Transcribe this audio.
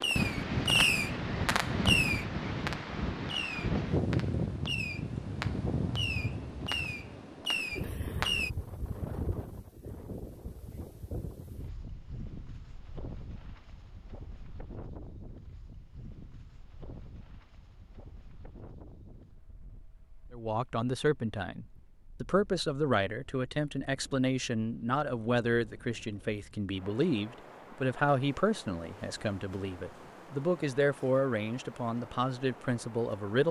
Walked on the Serpentine. The purpose of the writer to attempt an explanation not of whether the Christian faith can be believed, but of how he personally has come to believe it. The book is therefore arranged upon the positive principle of a riddle